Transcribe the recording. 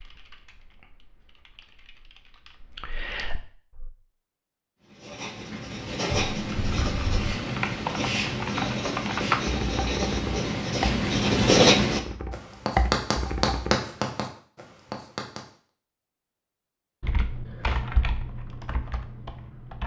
(no speech)